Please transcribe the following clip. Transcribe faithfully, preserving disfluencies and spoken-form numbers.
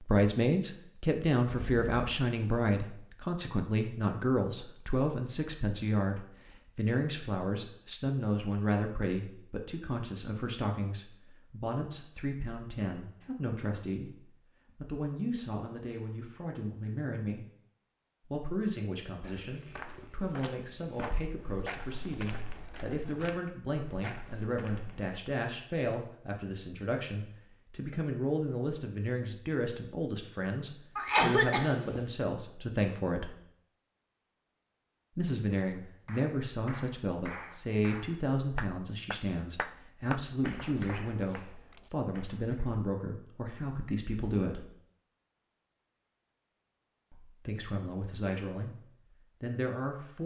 Bridesmaids, kept down for fear of outshining bride, consequently not girls, twelve and sixpence a yard. Veneering's Flowers, snub nosed one rather pretty, but too conscious of her stockings. Bonnets, three pound ten. Have no trustee but the one you saw on the day when you fraudulently married me. While perusing which composition, Twemlow makes some opaque approach to perceiving that if the Reverend Blank Blank and the Reverend Dash Dash fail, after this introduction, to become enrolled in the list of Veneering's dearest and oldest friends, they will have none but themselves to thank for it. Missus Veneering never saw such velvet, say two thousand pounds as she stands. Absolute jeweller's window. Father must have been a pawnbroker, or how could these people do it? Thinks Twemlow, with his eyes rolling. Then there are four